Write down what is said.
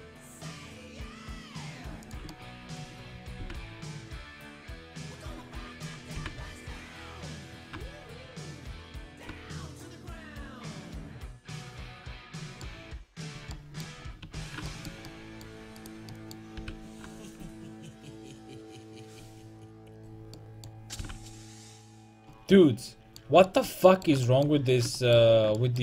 Dudes, what the fuck is wrong with this, with the